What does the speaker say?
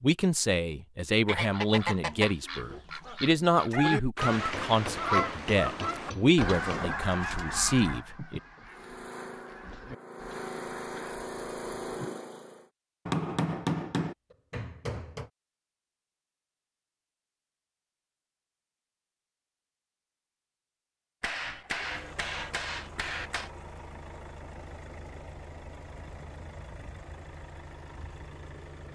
We can say, as Abraham Lincoln at Gettysburg, "It is not we who come to consecrate the dead. We reverently come to receive it."